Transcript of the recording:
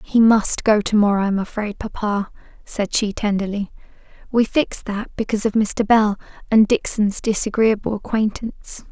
"He must go tomorrow, I'm afraid, Papa," said she tenderly. "We fixed that because of Mr. Bell and Dixon's disagreeable acquaintance."